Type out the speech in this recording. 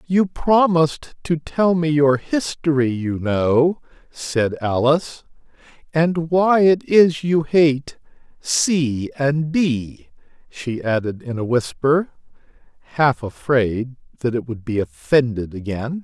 "You promised to tell me your history, you know," said Alice, "and why it is you hate C and D," she added in a whisper, half afraid that it would be offended again.